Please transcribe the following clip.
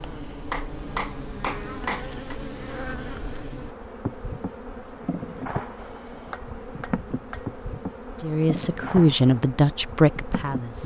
Mysterious seclusion of the Dutch brick palace.